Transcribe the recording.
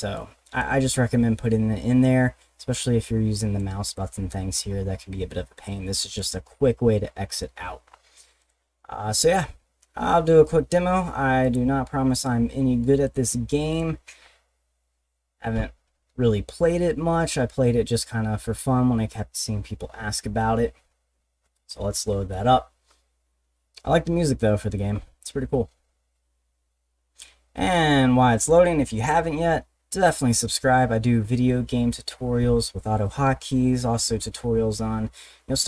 So I just recommend putting it in there, especially if you're using the mouse button things here. That can be a bit of a pain. This is just a quick way to exit out. So yeah, I'll do a quick demo. I do not promise I'm any good at this game. I haven't really played it much. I played it just kind of for fun when I kept seeing people ask about it. So let's load that up. I like the music though for the game. It's pretty cool. And while it's loading, if you haven't yet, definitely subscribe. I do video game tutorials with auto hotkeys, also tutorials on